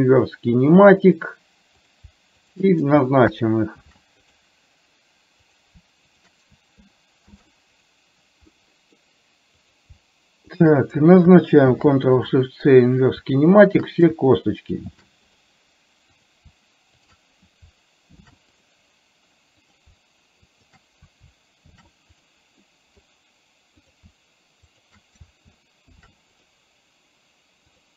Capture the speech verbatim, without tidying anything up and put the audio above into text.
Reverse Kinematic. И назначим их. Так, назначаем контрол-шифт-C Inverse Kinematic все косточки.